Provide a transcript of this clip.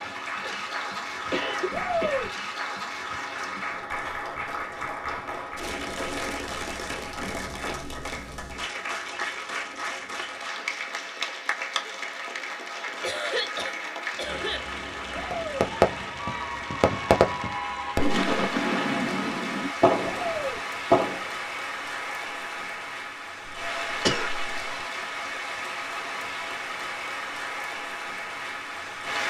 (no speech)